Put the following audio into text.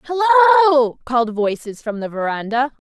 "Hello!" called voices from the veranda.